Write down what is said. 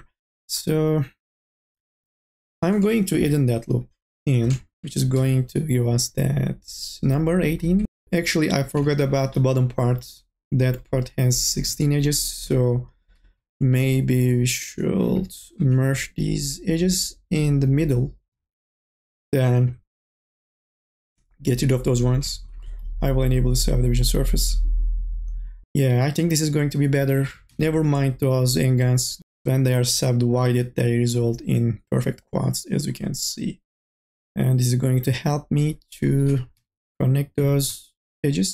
So I'm going to add in that loop in, which is going to give us that number 18. Actually, I forgot about the bottom part. That part has 16 edges, so maybe we should merge these edges in the middle, then get rid of those ones. I will enable the subdivision surface. Yeah, I think this is going to be better. Never mind those n-gons. When they are subdivided, they result in perfect quads, as you can see. And this is going to help me to connect those edges.